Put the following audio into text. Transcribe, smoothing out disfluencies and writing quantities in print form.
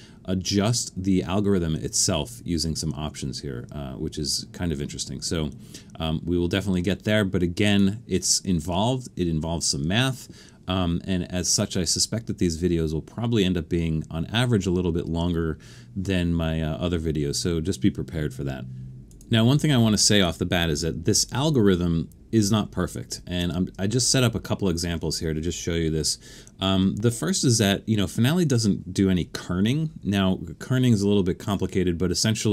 adjust the algorithm itself using some options here, which is kind of interesting. So we will definitely get there, but again, it's involved. It involves some math. And as such, I suspect that these videos will probably end up being, on average, a little bit longer than my other videos, so just be prepared for that. Now, one thing I want to say off the bat is that this algorithm is not perfect, and I just set up a couple examples here to just show you this. The first is that, Finale doesn't do any kerning. Now, kerning is a little bit complicated, but essentially